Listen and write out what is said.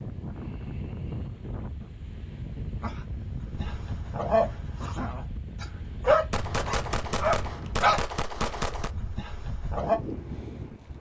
(no speech)